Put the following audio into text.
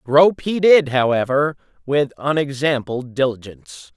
Grope he did, however, with unexampled diligence.